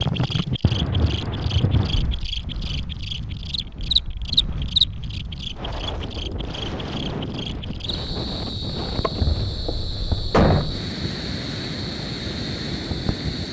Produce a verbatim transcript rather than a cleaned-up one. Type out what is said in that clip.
(no speech)